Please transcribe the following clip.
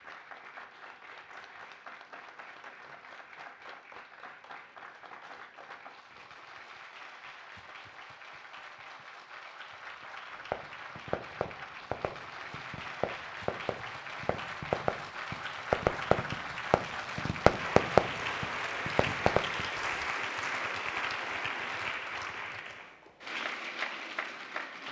(no speech)